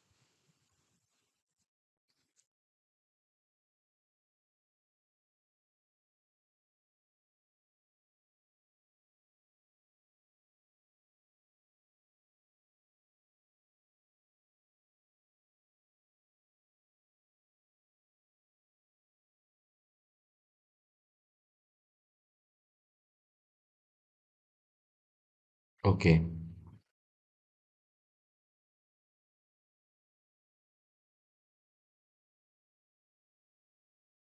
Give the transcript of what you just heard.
Okay.